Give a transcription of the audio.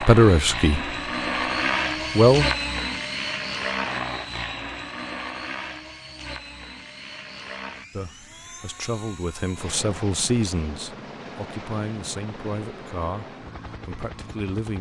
Paderewski. Well, has travelled with him for several seasons, occupying the same private car and practically living